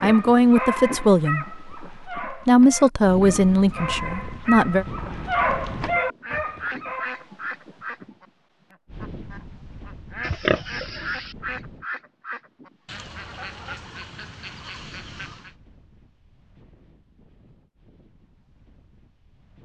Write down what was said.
I'm going with the Fitzwilliam. Now, Mistletoe is in Lincolnshire, not very...